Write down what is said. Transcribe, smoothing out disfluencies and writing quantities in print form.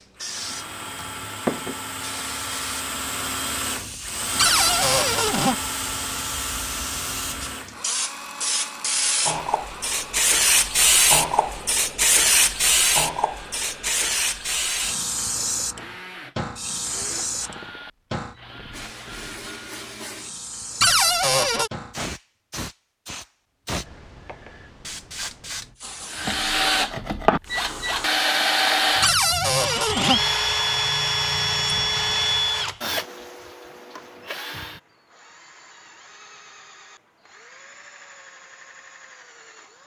(no speech)